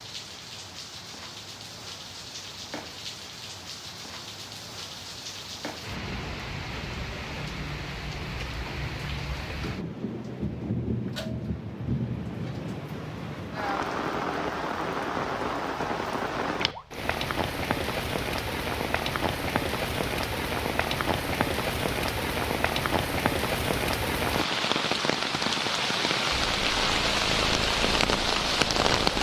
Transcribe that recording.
(no speech)